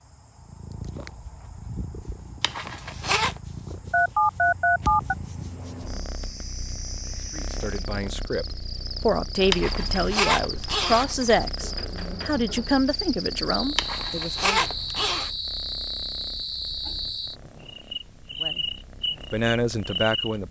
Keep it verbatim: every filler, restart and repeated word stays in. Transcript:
Started buying scrip. Poor Octavia could tell you I was cross as X. How did you come to think of it, Jerome? It was funny. Bananas and tobacco in the